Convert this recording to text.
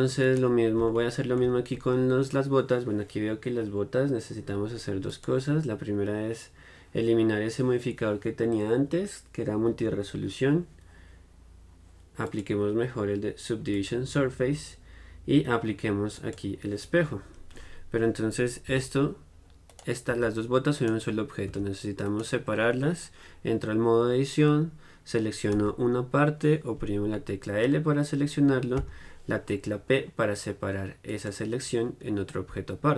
Entonces lo mismo, voy a hacer lo mismo aquí con las botas. Bueno, aquí veo que las botas necesitamos hacer dos cosas. La primera es eliminar ese modificador que tenía antes, que era multiresolución. Apliquemos mejor el de Subdivision Surface y apliquemos aquí el espejo. Pero entonces las dos botas son un solo objeto, necesitamos separarlas. Entro al modo de edición, selecciono una parte, oprimo la tecla L para seleccionarlo, la tecla P para separar esa selección en otro objeto aparte.